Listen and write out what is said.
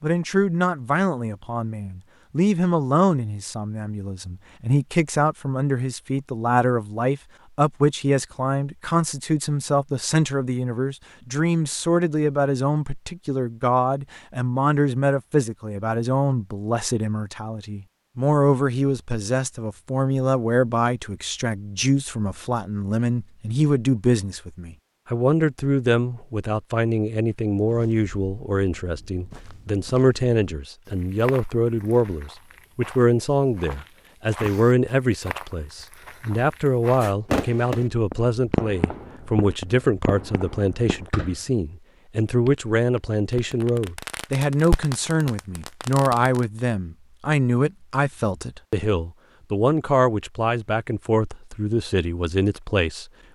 but intrude not violently upon man. Leave him alone in his somnambulism, and he kicks out from under his feet the ladder of life up which he has climbed, constitutes himself the center of the universe, dreams sordidly about his own particular God, and maunders metaphysically about his own blessed immortality. Moreover, he was possessed of a formula whereby to extract juice from a flattened lemon, and he would do business with me. I wandered through them without finding anything more unusual or interesting than summer tanagers and yellow-throated warblers, which were in song there, as they were in every such place. And after a while I came out into a pleasant glade, from which different parts of the plantation could be seen, and through which ran a plantation road. They had no concern with me, nor I with them. I knew it, I felt it. The hill, the one car which plies back and forth through the city, was in its place,